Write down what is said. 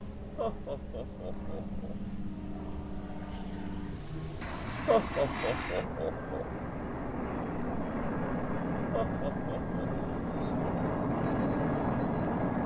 (no speech)